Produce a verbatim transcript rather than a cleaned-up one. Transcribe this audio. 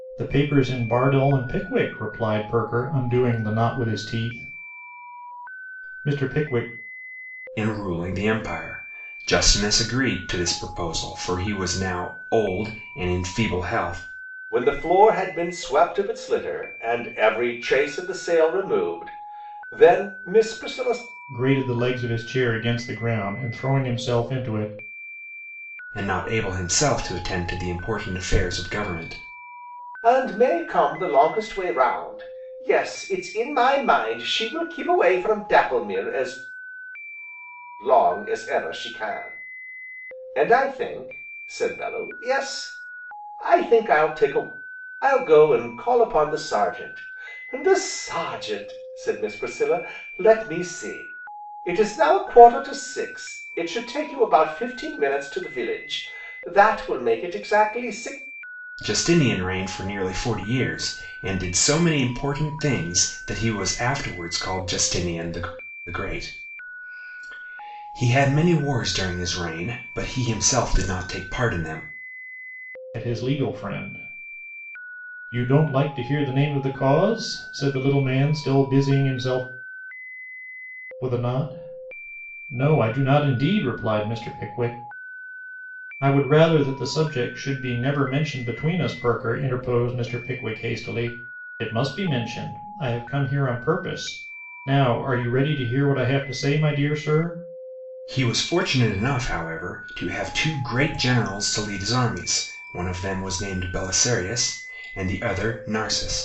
"The paper's in Bardell and Pickwick," replied Perker, undoing the knot with his teeth. Mister Pickwick, in ruling the empire, Justinus agreed to this proposal, for he was now old and in feeble health. When the floor had been swept of its litter, and every trace of the sale removed, then Miss Priscilla grated the legs of his chair against the ground, and throwing himself into it, and not able himself to attend to the important affairs of government. "And may come the longest way round. Yes, it's in my mind she will keep away from Dapplemere as long as ever she can. And I think," said Bellew, "yes, I think I'll take a I'll go and call upon the Sergeant." "The Sergeant!" said Miss Priscilla. "Let me see. It is now a quarter to six. It should take you about fifteen minutes to the village. That will make it exactly six." Justinian reigned for nearly forty years, and did so many important things that he was afterwards called Justinian the Great. He had many wars during his reign, but he himself did not take part in them. At his legal friend. "You don't like to hear the name of the cause?" said the little man, still busying himself with a knot. "No, I do not indeed," replied Mister Pickwick. "I would rather that the subject should be never mentioned between us, Perker," interposed Mister Pickwick hastily. "It must be mentioned. I have come here on purpose. Now, are you ready to hear what I have to say, my dear sir?" He was fortunate enough, however, to have two great generals to lead his armies. One of them was named Belisarius, and the other Narses.